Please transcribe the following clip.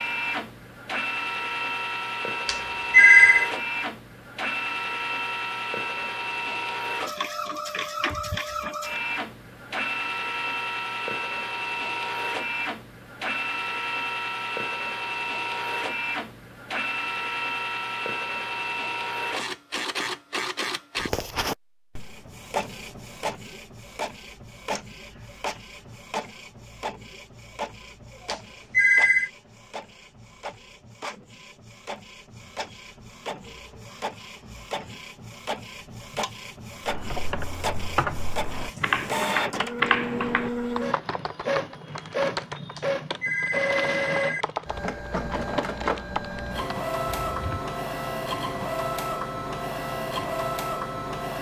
(no speech)